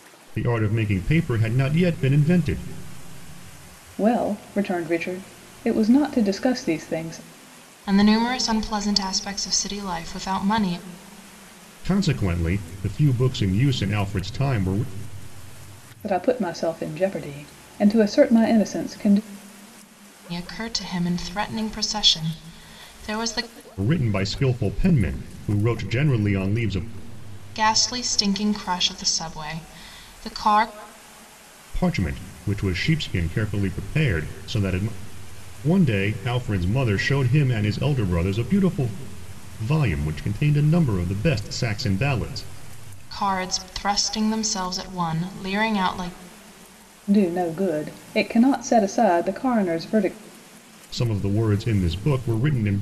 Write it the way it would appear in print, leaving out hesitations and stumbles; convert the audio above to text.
The art of making paper had not yet been invented. Well, returned Richard, it was not to discuss these things, and the numerous unpleasant aspects of city life without money. Consequently, the few books in use in Alfred's time were... But I put myself in jeopardy, and to assert my innocence occurred to him in threatening procession. There was the... written by skillful penmen, who wrote generally on leaves of... ghastly, stinking crush of the subway. The car... parchment, which was sheepskin carefully prepared, so that it... One day, Alfred's mother showed him and his elder brothers a beautiful volume which contained a number of the best Saxon ballads. Cards thrusting themselves at one, leering out like... do no good. It cannot set aside the coroner's verdict. Some of the words in this book were written in